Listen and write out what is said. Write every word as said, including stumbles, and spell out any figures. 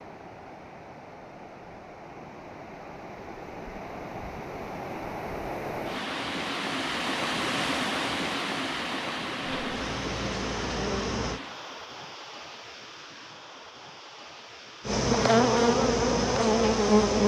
(no speech)